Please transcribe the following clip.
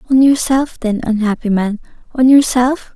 On yourself then, unhappy man. On yourself?